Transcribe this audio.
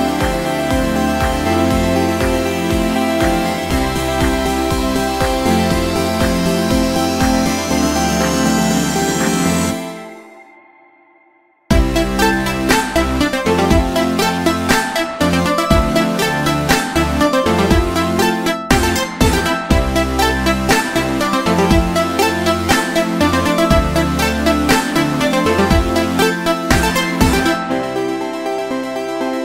(no speech)